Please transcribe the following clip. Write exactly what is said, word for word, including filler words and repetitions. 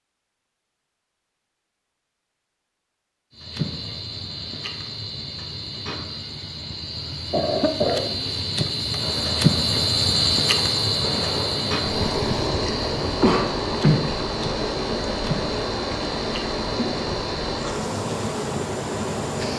(no speech)